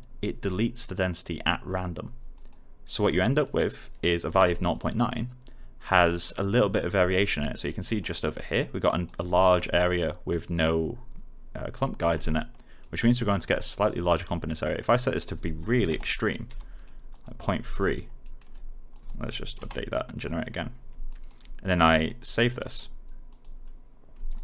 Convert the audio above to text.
it deletes the density at random. So what you end up with is a value of 0.9 has a little bit of variation in it. So you can see just over here, we've got a large area with no clump guides in it, which means we're going to get a slightly larger clump in this area. If I set this to be really extreme, like 0.3, let's just update that and generate again. And then I save this.